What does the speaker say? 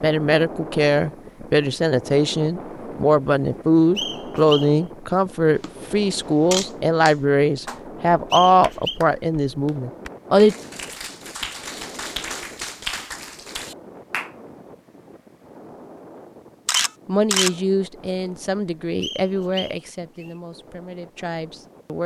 better medical care, better sanitation, more abundant food, clothing, comfort, free schools, and libraries have all a part in this movement. Money is used in some degree everywhere except in the most primitive tribes.